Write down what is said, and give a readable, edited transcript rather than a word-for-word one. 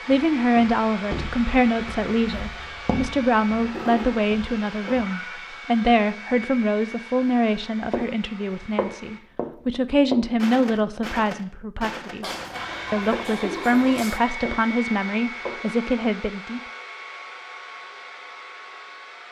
Leaving her and Oliver to compare notes at leisure, Mr. Brownlow led the way into another room, and there heard from Rose the full narration of her interview with Nancy, which occasioned him no little surprise and perplexity. The look was as firmly impressed upon his memory as if it had been deep